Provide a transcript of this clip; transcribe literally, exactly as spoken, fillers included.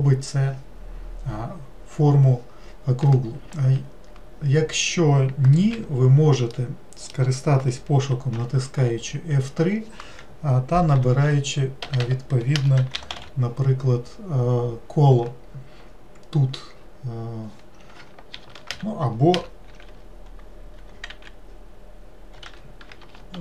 робить це форму круглу. Якщо ні, ви можете скористатись пошуком, натискаючи еф три та набираючи відповідно, наприклад, коло тут, ну, або